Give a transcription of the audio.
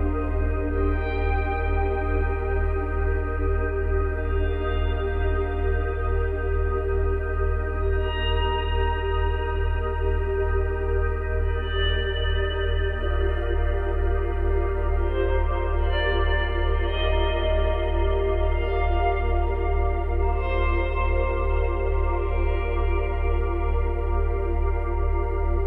(no speech)